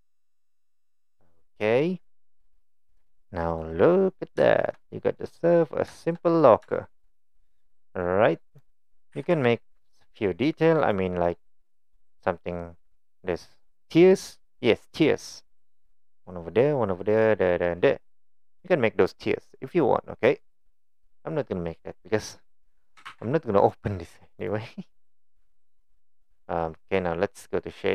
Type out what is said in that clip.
Okay. Now look at that. You got yourself a simple locker. Alright. You can make a few detail. I mean, like something. There's tiers. Yes, tiers. One over there, there, and there. You can make those tiers if you want, okay? I'm not gonna make that because I'm not gonna open this anyway. Okay, now let's go to shade.